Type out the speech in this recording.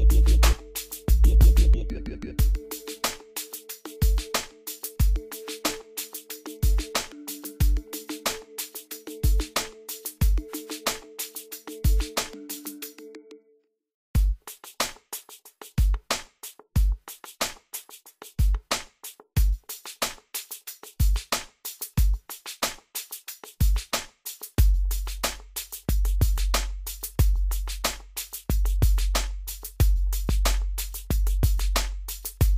(no speech)